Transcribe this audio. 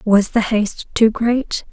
Was the haste too great?